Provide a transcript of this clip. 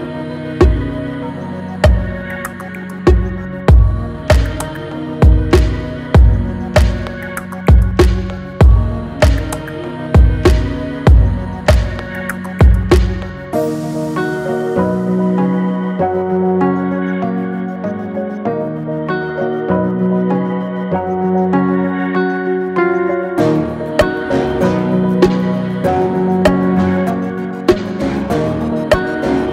(no speech)